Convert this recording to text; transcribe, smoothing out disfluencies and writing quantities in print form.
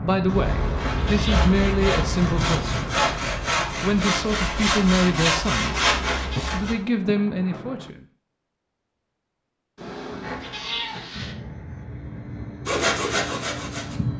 By the way, this is merely a simple question. When this sort of people marry their sons, do they give them any fortune?